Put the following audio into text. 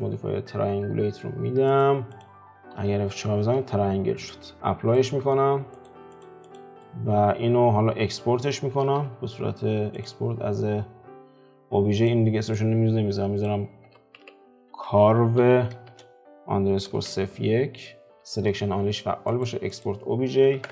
مودیفایر تراینگولیت رو میدم. اگر F4 بزنم تراینگل شد. اپلایش میکنم و اینو حالا اکسپورتش میکنم به صورت اکسپورت از اوبیجه. این دیگه اسمشو نمیذارم، میذارم کارو _01 سلکشن آنلیش فعال باشه، اکسپورت اوبیجه.